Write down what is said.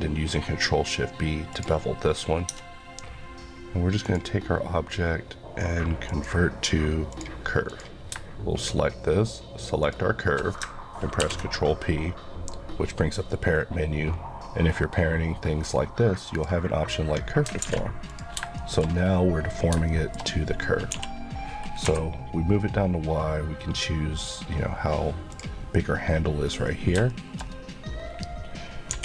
and using Control-Shift-B to bevel this one. And we're just going to take our object and convert to curve. We'll select this, select our curve, and press Control-P, which brings up the parent menu. And if you're parenting things like this, you'll have an option like Curve Deform. So now we're deforming it to the curve. So we move it down to Y, we can choose, how big our handle is right here.